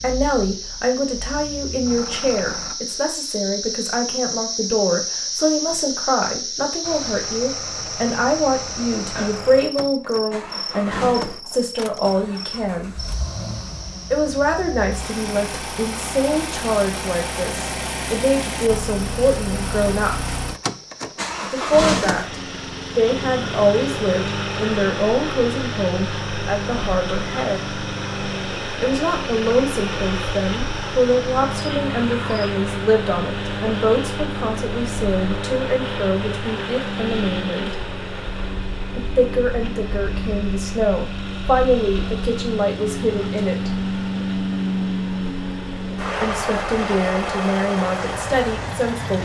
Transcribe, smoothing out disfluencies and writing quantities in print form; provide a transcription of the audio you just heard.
And Nelly, I'm going to tie you in your chair. It's necessary because I can't lock the door, so you mustn't cry. Nothing will hurt you. And I want you to be a brave little girl and help Sister all you can. It was rather nice to be left in sole charge like this. It made you feel so important and grown up. Before that, they had always lived in their own cozy home at the harbor head. It was not a lonesome place then, for the lobstermen and their families lived on it, and boats were constantly sailing to and fro between it and the mainland. And thicker and thicker came the snow. Finally, the kitchen light was hidden in it. And swift and dear to Mary Margaret steady, sensible